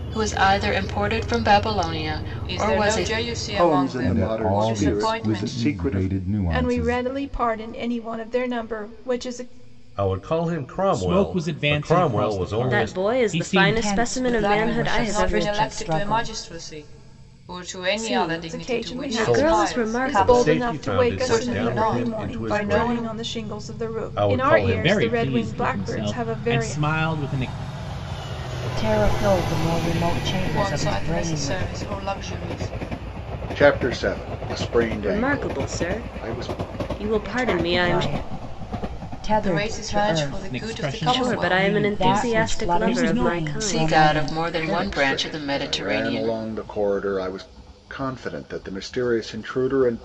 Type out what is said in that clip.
who was either imported from Babylonia or was a poems in the modern spirit with the secret of nuances. And we readily pardon any one of their number, which is a... I would call him Cromwell. Smoke was advancing. Cromwell was only... That boy is the finest specimen of manhood I have ever elected to a magistracy or to any other dignity to which the girl is remarkable. Bold enough to wake us in the early morning by knowing on the shingles of the roof. In our ears, the red-winged blackbirds have a very... and smiled with an... Terror filled the more remote chambers of his brain. Chapter 7. A sprained ankle. Remarkable, sir. You will pardon me, I am... The race is managed for the good of the Commonwealth. Sure, but I am an enthusiastic lover of my kind. Sea god of more than one branch of the Mediterranean. Along the corridor, I was confident that the mysterious intruder and